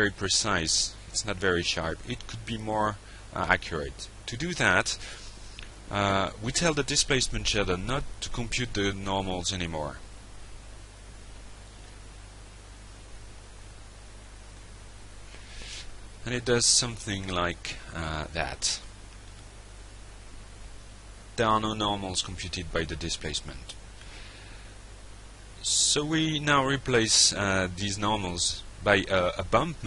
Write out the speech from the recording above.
very precise. It's not very sharp. It could be more accurate. To do that, we tell the displacement shader not to compute the normals anymore. And it does something like that. There are no normals computed by the displacement. So we now replace these normals by a bump